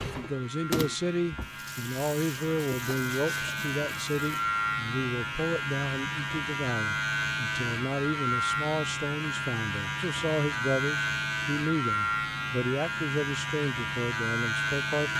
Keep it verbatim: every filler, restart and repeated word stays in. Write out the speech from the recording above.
If he goes into a city, then all Israel will bring ropes to that city, and we will pull it down into the valley, until not even a small stone is found there. He saw his brothers, he knew them, but he acted as a stranger toward them and spoke harshly.